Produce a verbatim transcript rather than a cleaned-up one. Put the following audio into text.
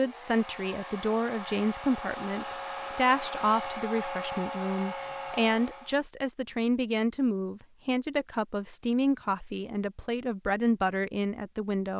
good sentry at the door of Jane's compartment, dashed off to the refreshment room, and, just as the train began to move, handed a cup of steaming coffee and a plate of bread and butter in at the window.